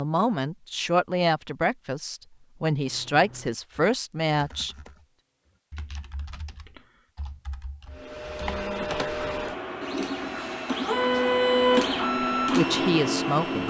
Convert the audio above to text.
The moment shortly after breakfast when he strikes his first match. Which he is smoking.